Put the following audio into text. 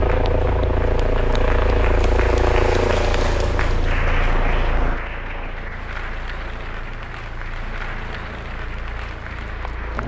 (no speech)